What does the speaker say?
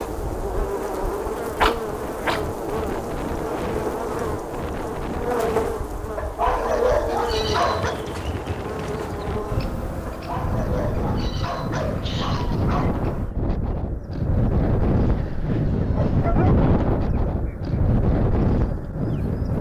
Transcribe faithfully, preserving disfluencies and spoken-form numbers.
(no speech)